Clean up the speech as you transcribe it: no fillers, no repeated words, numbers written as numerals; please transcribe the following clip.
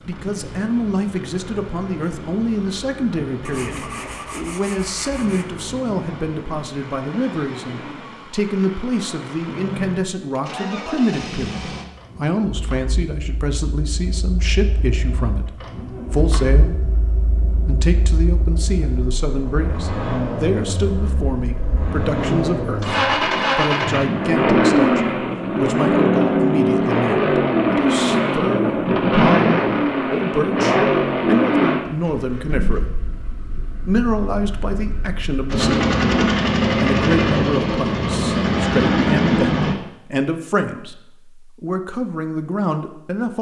Because animal life existed upon the Earth only in the secondary period, when a sediment of soil had been deposited by the rivers and taken the place of the incandescent rocks of the primitive period. I almost fancied I should presently see some ship issue from it, full sail, and take to the open sea under the southern breeze. There stood before me productions of Earth, but of gigantic stature, which my uncle immediately named. It is fir, pine, old birch, and other northern conifera, mineralized by the action of the sea, and a great number of planks, straight and bent, and of frames, were covering the ground enough